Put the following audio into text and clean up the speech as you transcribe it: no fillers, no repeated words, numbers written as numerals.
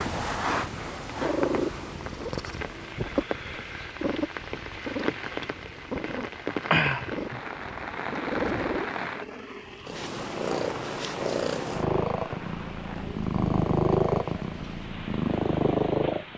(no speech)